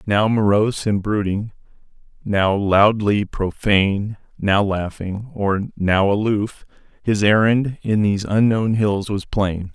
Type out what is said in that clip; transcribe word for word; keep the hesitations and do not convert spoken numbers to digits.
now morose and brooding, now loudly profane, now laughing, or now aloof, his errand in these unknown hills was plain.